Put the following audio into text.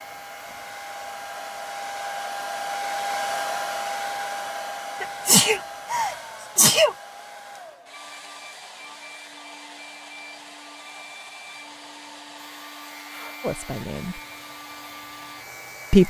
What's my name? Peep